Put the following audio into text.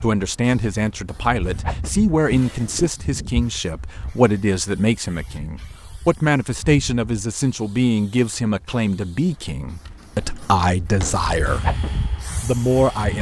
To understand his answer to Pilate, see wherein consists his kingship, what it is that makes him a king, what manifestation of his essential being gives him a claim to be king. That I desire. The more I